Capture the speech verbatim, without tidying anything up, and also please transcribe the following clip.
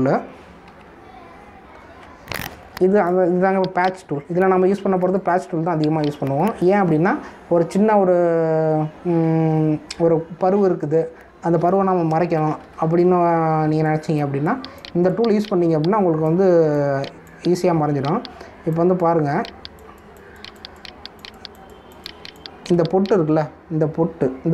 இது அந்த இதுதாங்க பேட்ச் டூல். இதில் நம்ம யூஸ் பண்ண போகிறது பேட்ச் டூல் தான் அதிகமாக யூஸ் பண்ணுவோம். ஏன் அப்படின்னா ஒரு சின்ன ஒரு ஒரு பருவு இருக்குது, அந்த பருவை நம்ம மறைக்கணும் அப்படின்னு நீங்கள் நினச்சிங்க அப்படின்னா இந்த டூல் யூஸ் பண்ணிங்க அப்படின்னா உங்களுக்கு வந்து ஈஸியாக மறைஞ்சிடும். இப்போ வந்து பாருங்கள், இந்த பொட்டு இருக்குல்ல, இந்த பொட்டு